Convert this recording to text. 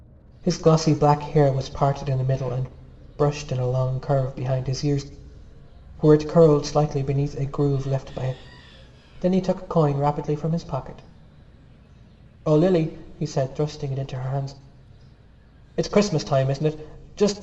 His glossy black hair was parted in the middle and brushed in a long curve behind his ears, where it curled slightly beneath a groove left by it. Then he took a coin rapidly from his pocket. "Oh, Lily," he said, thrusting it into her hands. "It's Christmas time, isn't it? Just